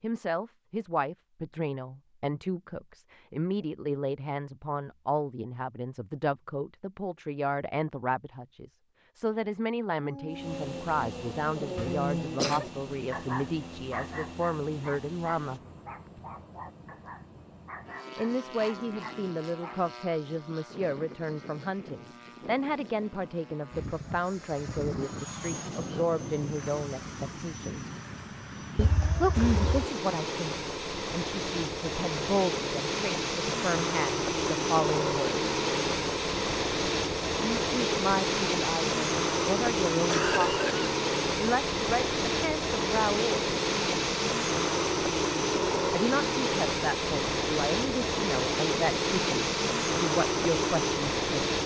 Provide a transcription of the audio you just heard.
Himself, his wife, Petrino, and 2 cooks immediately laid hands upon all the inhabitants of the dovecote, the poultry yard, and the rabbit hutches, so that as many lamentations and cries resounded in the yards of the hostelry of the Medici as were formerly heard in Rama. In this way he had seen the little cortege of Monsieur return from hunting, then had again partaken of the profound tranquility of the street, absorbed in his own expectations. Look, this is what I think. And she seized his head boldly and traced with a firm hand the following words. You speak my pretty eyes, what are your own thoughts? You like to write the handsome Raoul. I do not contest that point of view. I only wish to know, and that quickly, to what your question is.